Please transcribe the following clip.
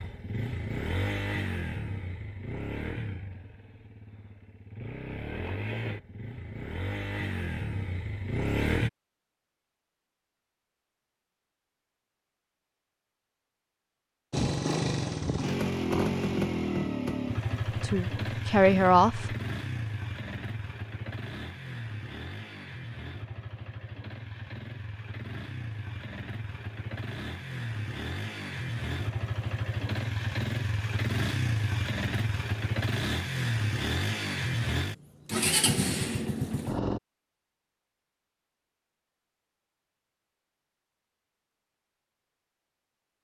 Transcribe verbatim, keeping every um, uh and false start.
To carry her off.